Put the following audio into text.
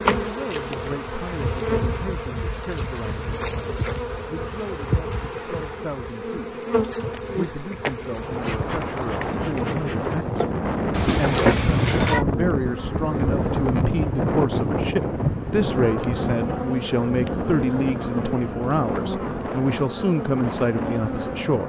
There was the great climate of vegetation that characterized this place, which flowed as much as 12,000 feet, to introduce themselves into a pressure of 400 atmospheres, and sometimes form barriers strong enough to impede the course of a ship. At this rate, he said, we shall make 30 leagues in 24 hours, and we shall soon come in sight of the opposite shore.